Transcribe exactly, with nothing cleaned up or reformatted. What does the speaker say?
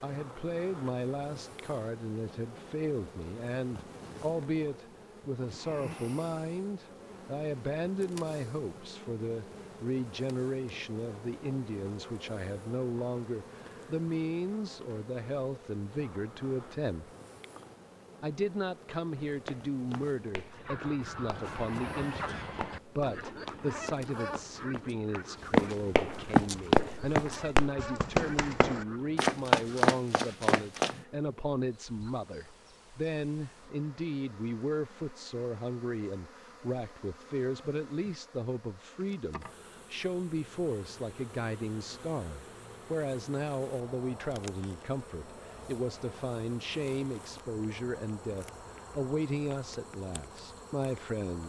I had played my last card and it had failed me, and, albeit with a sorrowful mind, I abandoned my hopes for the regeneration of the Indians which I had no longer the means or the health and vigor to attempt. I did not come here to do murder, at least not upon the infant, but the sight of it sleeping in its cradle overcame me, and of a sudden I determined to wreak my wrongs upon it and upon its mother. Then, indeed, we were footsore, hungry, and racked with fears, but at least the hope of freedom shone before us like a guiding star, whereas now, although we traveled in comfort, it was to find shame, exposure, and death awaiting us at last. My friend,